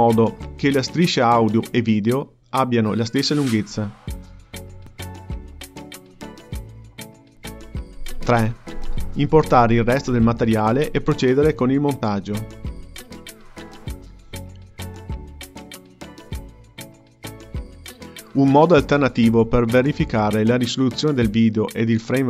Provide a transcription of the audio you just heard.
modo che le strisce audio e video abbiano la stessa lunghezza. 3. Importare il resto del materiale e procedere con il montaggio. 1 modo alternativo per verificare la risoluzione del video ed il frame